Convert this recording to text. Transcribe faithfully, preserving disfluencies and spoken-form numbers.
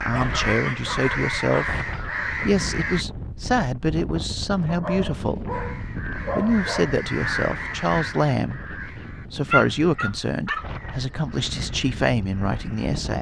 armchair and you say to yourself, yes, it was sad, but it was somehow beautiful. When you have said that to yourself, Charles Lamb, so far as you are concerned, has accomplished his chief aim in writing the essay.